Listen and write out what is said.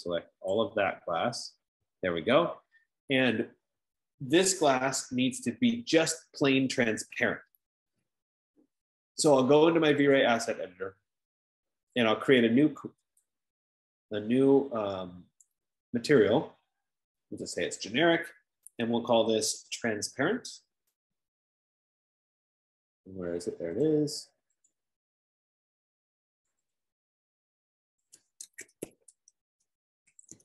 select all of that glass. There we go. And this glass needs to be just plain transparent. So I'll go into my V-Ray asset editor and I'll create a new material. We'll just say it's generic and we'll call this transparent. Where is it? There it is.